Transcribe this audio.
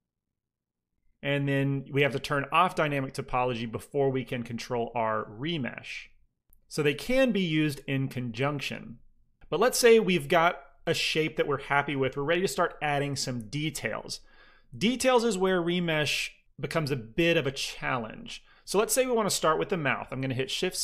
And then we have to turn off dynamic topology before we can control our remesh. So they can be used in conjunction. But let's say we've got a shape that we're happy with. We're ready to start adding some details. Details is where remesh becomes a bit of a challenge. So let's say we want to start with the mouth. I'm going to hit Shift